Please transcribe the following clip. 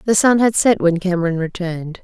The sun had set when Cameron returned.